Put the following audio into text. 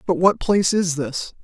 But what place is this?